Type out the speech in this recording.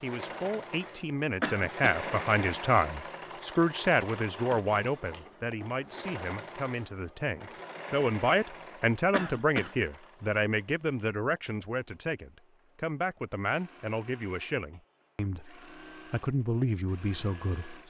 He was full 18 minutes and a half behind his time. Scrooge sat with his door wide open, that he might see him come into the tank. "Go and buy it, and tell him to bring it here, that I may give them the directions where to take it. Come back with the man, and I'll give you a shilling." I couldn't believe you would be so good,